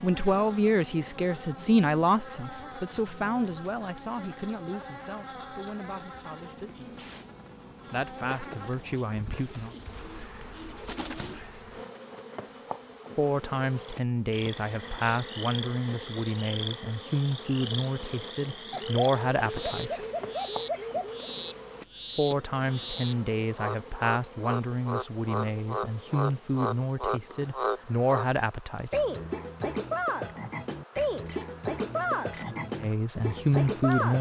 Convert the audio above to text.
When 12 years he scarce had seen, I lost him, but so found as well I saw he could not lose himself, but went about his childish business. That fast to virtue I impute not. 4 times 10 days I have passed wandering this woody maze, and human food nor tasted, nor had appetite. 4 times 10 days I have passed wandering this woody maze, and human food nor tasted, nor had appetite. Like a frog. Like a frog. And human food nor